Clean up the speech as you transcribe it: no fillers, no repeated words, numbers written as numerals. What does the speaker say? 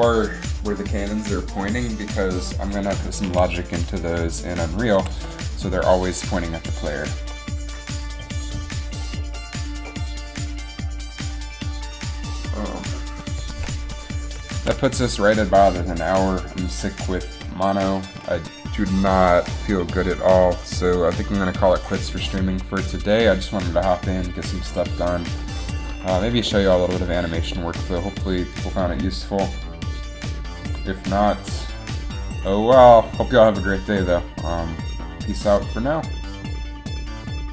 or where the cannons are pointing, because I'm going to put some logic into those in Unreal, so they're always pointing at the player. That puts us right about at an hour. I'm sick with mono. I do not feel good at all, so I think I'm going to call it quits for streaming for today. I just wanted to hop in, get some stuff done. Maybe show you all a little bit of animation workflow. Hopefully people found it useful. If not, oh well. Hope you all have a great day though. Peace out for now.